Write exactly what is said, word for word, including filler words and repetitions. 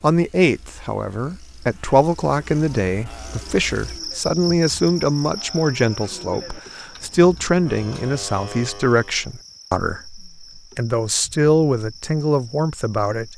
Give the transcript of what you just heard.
On the eighth, however, at twelve o'clock in the day, the Fisher suddenly assumed a much more gentle slope, still trending in a southeast direction. Water, and though still with a tingle of warmth about it,